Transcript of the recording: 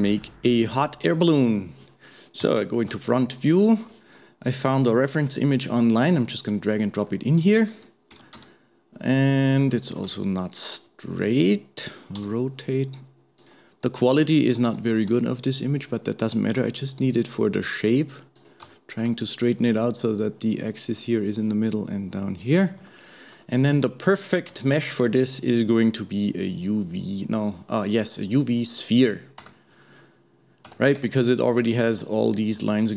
Make a hot air balloon. So I go into front view. I found a reference image online. I'm just going to drag and drop it in here. And it's also not straight. Rotate. The quality is not very good of this image, but that doesn't matter. I just need it for the shape. Trying to straighten it out so that the axis here is in the middle and down here. And then the perfect mesh for this is going to be a UV sphere. Right, because it already has all these lines